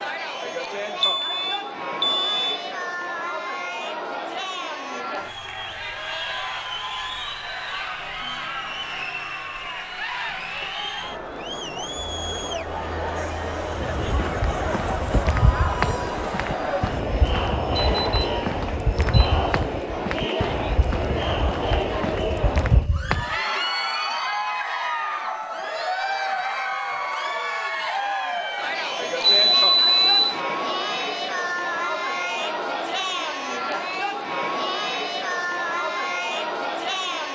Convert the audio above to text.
(no speech)